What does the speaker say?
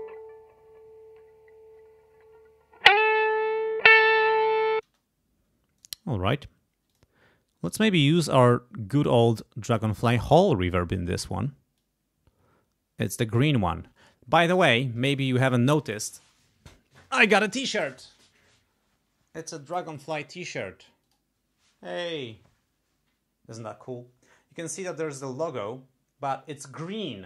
All right. Let's maybe use our good old Dragonfly Hall reverb in this one. It's the green one. By the way, maybe you haven't noticed, I got a t-shirt. It's a Dragonfly t-shirt. Hey, isn't that cool? You can see that there's the logo, but it's green.